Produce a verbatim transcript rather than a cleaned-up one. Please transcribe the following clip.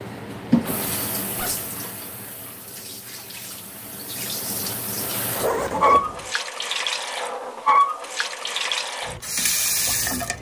(no speech)